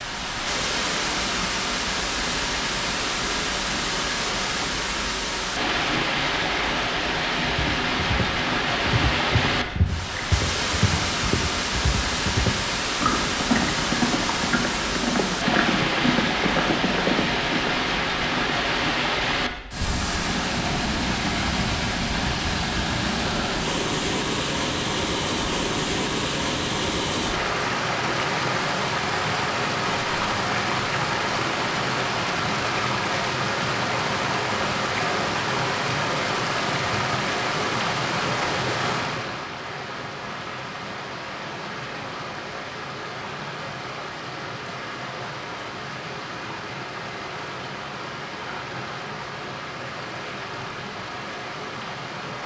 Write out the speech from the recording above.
(no speech)